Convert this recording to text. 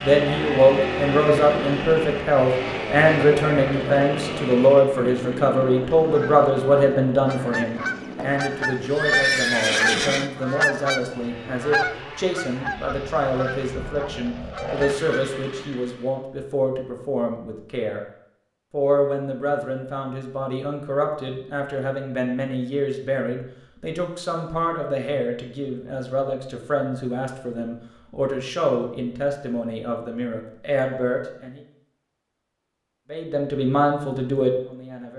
Then he awoke and rose up in perfect health, and returning thanks to the Lord for his recovery, told the brothers what had been done for him, and to the joy of them all returned the more zealously, as if chastened by the trial of his affliction, to the service which he was wont before to perform with care. For when the brethren found his body uncorrupted, after having been many years buried, they took some part of the hair to give as relics to friends who asked for them, or to show in testimony of the miracle. Eadbert and he bade them to be mindful to do it on the anniversary.